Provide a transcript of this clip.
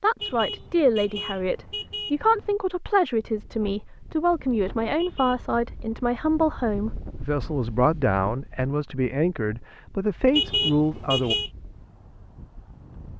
That's right, dear Lady Harriet. You can't think what a pleasure it is to me to welcome you at my own fireside into my humble home. The vessel was brought down and was to be anchored, but the fates ruled otherwise.